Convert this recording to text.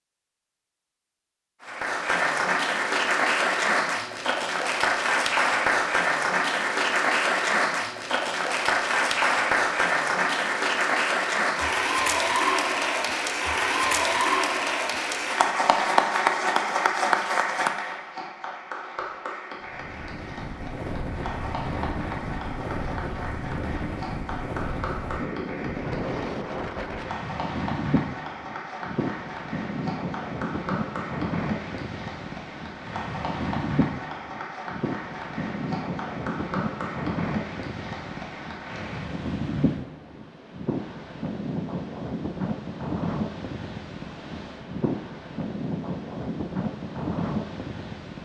(no speech)